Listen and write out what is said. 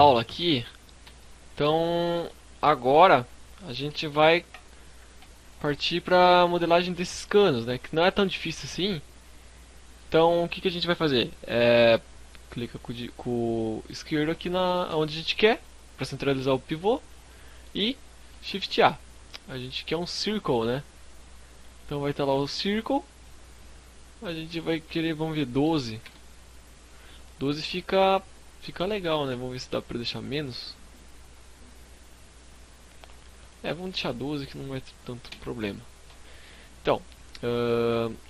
aula aqui. Então agora a gente vai partir para a modelagem desses canos, né, que não é tão difícil assim. Então o que a gente vai fazer? Clica com o esquerdo aqui onde a gente quer, para centralizar o pivô, e Shift A. A gente quer um circle, né? Então vai estar lá o circle. A gente vai querer, vamos ver, 12. 12 fica legal, né? Vamos ver se dá para deixar menos. Vamos deixar 12 que não vai ter tanto problema. Então,